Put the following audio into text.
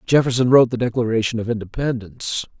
Jefferson wrote the Declaration of Independence.